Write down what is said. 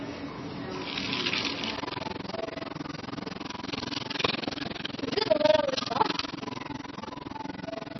(no speech)